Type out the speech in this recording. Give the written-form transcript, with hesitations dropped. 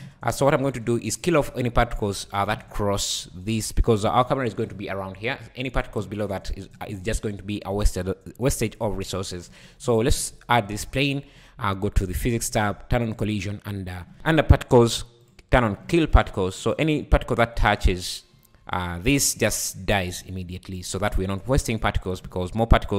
So what I'm going to do is kill off any particles that cross this, because our camera is going to be around here. Any particles below that is just going to be a wastage of resources. So let's add this plane, go to the physics tab, turn on collision, and under particles, turn on kill particles. So any particle that touches this just dies immediately, so that we're not wasting particles, because more particles